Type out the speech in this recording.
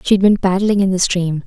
She'd been paddling in the stream,